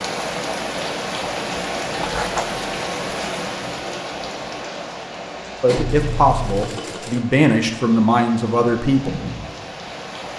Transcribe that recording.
But if possible, be banished from the minds of other people.